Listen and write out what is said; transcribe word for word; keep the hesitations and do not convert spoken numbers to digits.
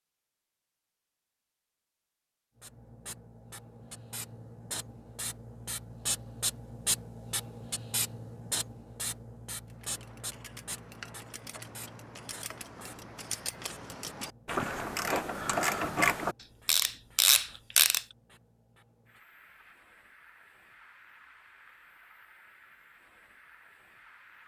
(no speech)